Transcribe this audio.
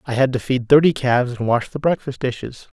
I had to feed 30 calves and wash the breakfast dishes.